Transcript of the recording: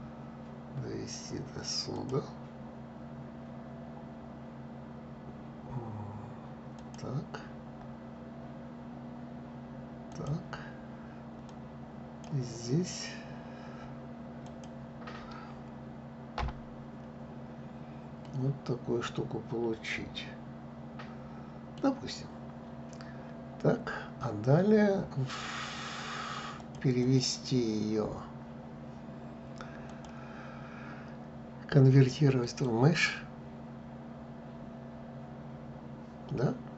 довести до сюда. Так. Так. И здесь. Вот такую штуку получить. Допустим. Так, а далее перевести ее, конвертировать в mesh, да?